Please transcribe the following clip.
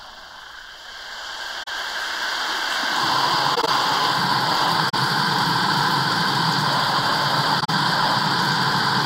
(no speech)